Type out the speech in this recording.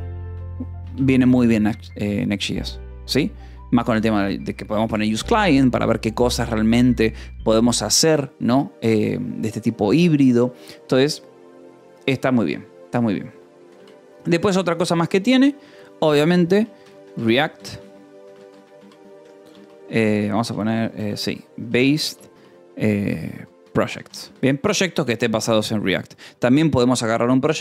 viene muy bien Next.js, ¿sí? Más con el tema de que podemos poner use client para ver qué cosas realmente podemos hacer, ¿no? De este tipo híbrido. Entonces, está muy bien, está muy bien. Después otra cosa más que tiene, obviamente, React. Vamos a poner, sí, Based Projects. Bien, proyectos que estén basados en React. También podemos agarrar un proyecto